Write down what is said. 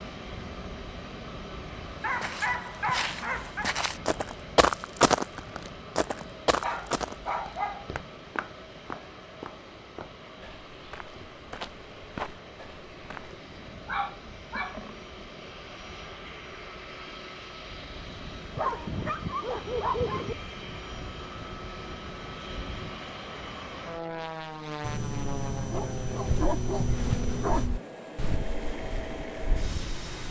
(no speech)